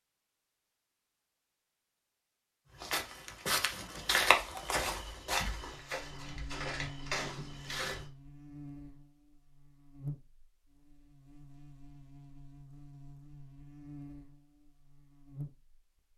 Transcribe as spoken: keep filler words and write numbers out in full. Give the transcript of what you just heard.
(no speech)